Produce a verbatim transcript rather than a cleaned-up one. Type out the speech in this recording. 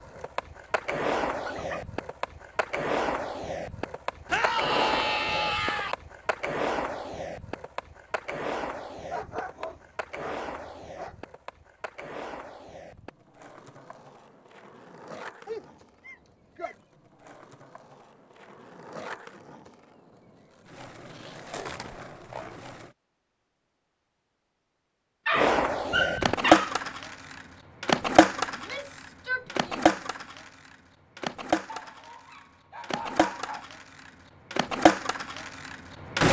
(no speech)